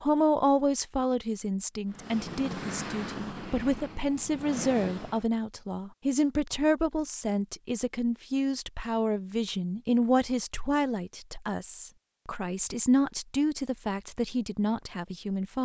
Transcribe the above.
Homo always followed his instinct and did his duty, but with the pensive reserve of an outlaw. His imperturbable scent is a confused power of vision in what is twilight to us. Christ is not due to the fact that he did not have a human father.